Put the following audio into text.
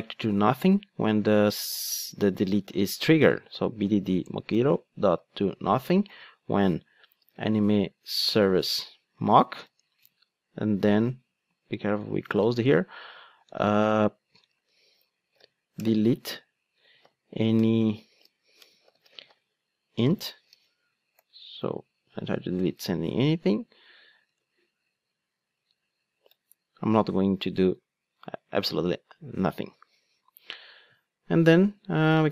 to nothing when the delete is triggered. So bdd mockito.toNothing when anime service mock, and then be careful, we closed here, delete any int. So I try to delete sending anything. I'm not going to do absolutely nothing. And then we